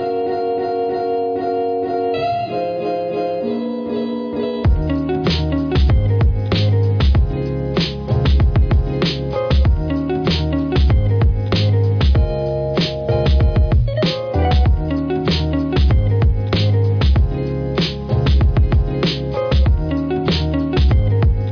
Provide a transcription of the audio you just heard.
(no speech)